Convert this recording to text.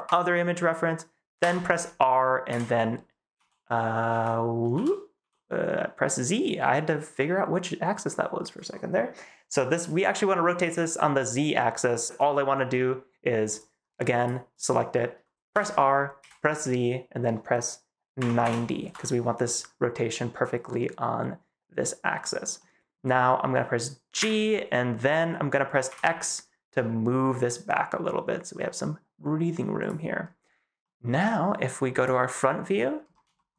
other image reference, then press R and then press Z. I had to figure out which axis that was for a second there. So this, we actually want to rotate this on the Z axis. All I want to do is, again, select it, press R, press Z, and then press 90, because we want this rotation perfectly on this axis. Now I'm going to press G, and then I'm going to press X to move this back a little bit, so we have some breathing room here. Now, if we go to our front view,